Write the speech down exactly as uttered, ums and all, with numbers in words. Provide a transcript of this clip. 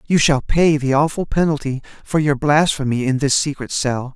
You shall pay the awful penalty for your blasphemy in this secret cell.